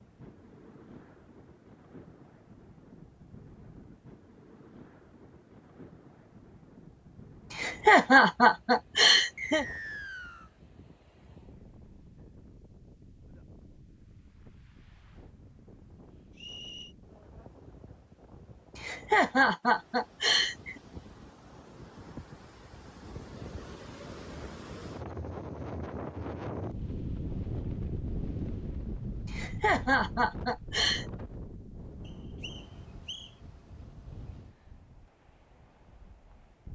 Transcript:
(no speech)